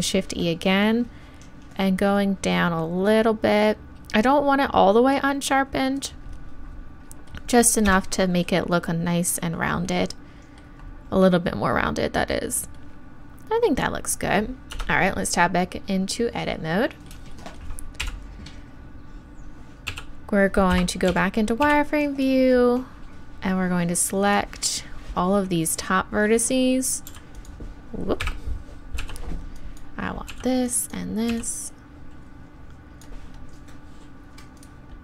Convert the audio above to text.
Shift E again and going down a little bit. I don't want it all the way unsharpened, just enough to make it look nice and rounded. A little bit more rounded, that is. I think that looks good. All right, let's tab back into edit mode. We're going to go back into wireframe view and we're going to select all of these top vertices. Whoop. I want this and this.